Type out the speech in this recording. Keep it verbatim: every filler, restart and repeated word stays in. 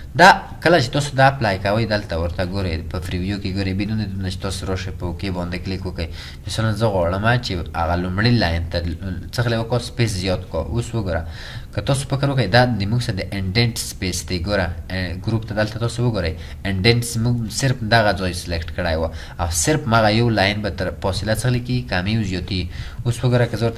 دا کله چې تاسو دا اپلای کوئ دلته ورته ګورئ په پریویو کې ګورئ بدون د نه چې تاسو راشئ په اوکې باندې کلیک وکړئ مثلا زه غواړم چې هغه لومړي لاین ته څه خلی وکړو سپیس زیات کړو اوس وګوره که تاسو فکر وکړئ دا د موږ سره د انډنټ سپیس دی ګوره ګروپ ته دلته تاسو وګورئ انډنټ موږ صرف دغه ځای سلیکټ کړی و او صرف هغه یو لاین به تر فاصله څه لیکي کمې او زیاتې اوس وګوره که زه